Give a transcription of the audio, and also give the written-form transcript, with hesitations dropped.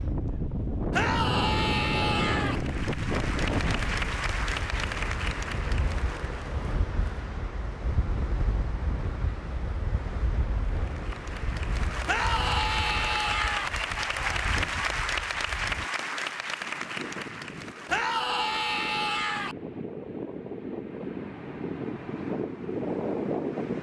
(no speech)